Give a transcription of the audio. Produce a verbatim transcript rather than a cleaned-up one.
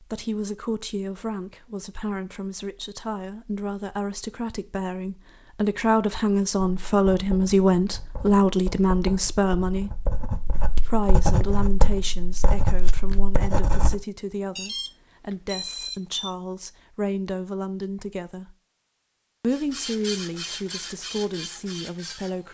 That he was a courtier of rank was apparent from his rich attire and rather aristocratic bearing, and a crowd of hangers on followed him as he went, loudly demanding spur money. Cries and lamentations echoed from one end of the city to the other, and Death and Charles reigned over London together. Moving serenely through this discordant sea of his fellow